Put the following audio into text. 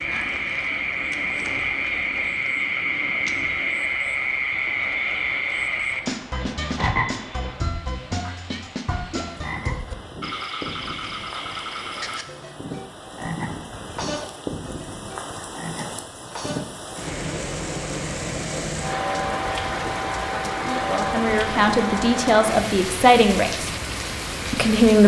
Henry recounted the details of the exciting race, containing the